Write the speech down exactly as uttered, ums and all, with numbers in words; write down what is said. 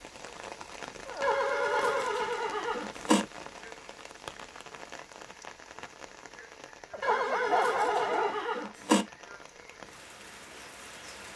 (no speech)